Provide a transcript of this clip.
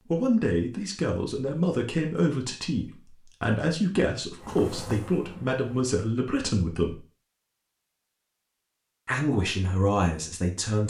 Well, one day these girls and their mother came over to tea, and as you guess, of course, they brought Mademoiselle Le Breton with them. Anguish in her eyes as they turned